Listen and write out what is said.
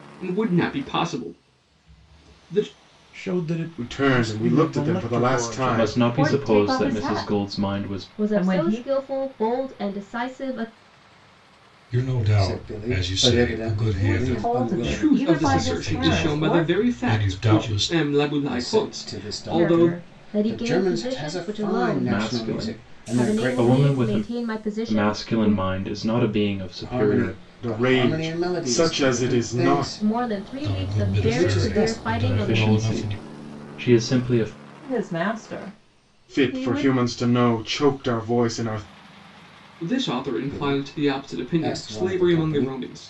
And wouldn't that be possible? That showed that it returned, and we looked at them for the last time. It must not be supposed that Mrs. Gould's mind was of so skillful, bold, and decisive a... You're no doubt, as you say, a good hand. The truth of this assertion is shown by the very fact which M. Laboulaye quotes, although the Germans has a fine national music. A woman with a masculine mind is not a being of superior... The rage, such as it is not. More than 3 weeks of very severe fighting and efficiency. She is simply a... His master. Fit for humans to know, choked our voice in our... This author inclined to the opposite opinion, slavery among the Romans.